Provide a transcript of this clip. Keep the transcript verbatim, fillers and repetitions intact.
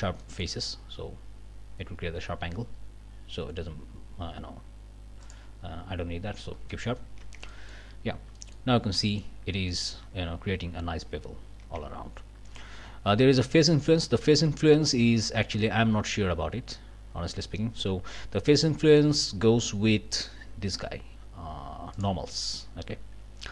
sharp faces, so it will create a sharp angle. So it doesn't uh, you know uh, I don't need that, so give sharp. Yeah, now you can see it is you know creating a nice bevel all around. Uh, there is a face influence. The face influence is actually, I'm not sure about it, honestly speaking. So the face influence goes with this guy, uh, normals. Okay,